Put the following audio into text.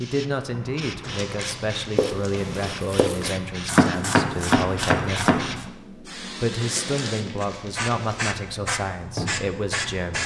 He did not indeed make a especially brilliant record in his entrance exams to the Polytechnic, but his stumbling block was not mathematics or science, it was German.